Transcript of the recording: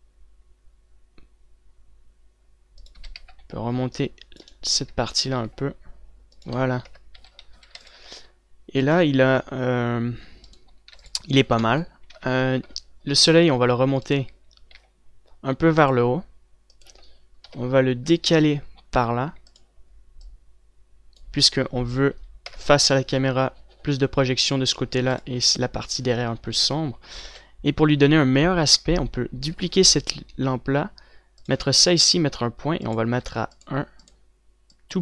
On peut remonter cette partie-là un peu. Voilà. Et là, il est pas mal. Le soleil, on va le remonter un peu vers le haut. On va le décaler par là. Puisqu'on veut, face à la caméra, plus de projection de ce côté-là et la partie derrière un peu sombre. Et pour lui donner un meilleur aspect, on peut dupliquer cette lampe-là, mettre ça ici, mettre un point, et on va le mettre à 1.